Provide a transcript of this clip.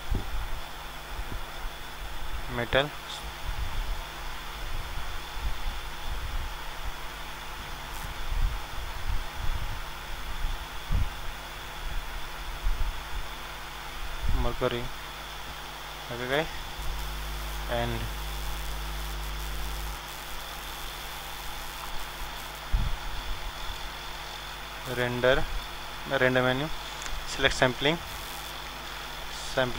metal, mercury. Okay guys, and render menu, select sampling